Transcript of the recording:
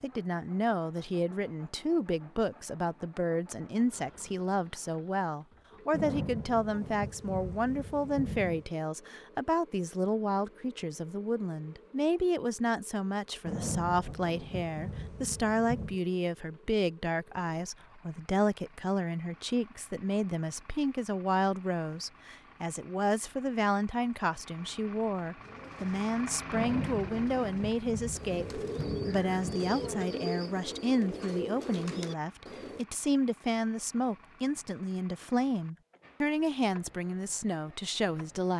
They did not know that he had written 2 big books about the birds and insects he loved so well, or that he could tell them facts more wonderful than fairy tales about these little wild creatures of the woodland. Maybe it was not so much for the soft light hair, the star-like beauty of her big dark eyes, or the delicate color in her cheeks that made them as pink as a wild rose, as it was for the Valentine costume she wore. The man sprang to a window and made his escape, but as the outside air rushed in through the opening he left, it seemed to fan the smoke instantly into flame, turning a handspring in the snow to show his delight.